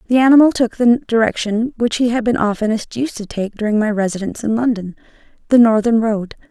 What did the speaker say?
The animal took the direction which he had been oftenest used to take during my residence in London, the northern road,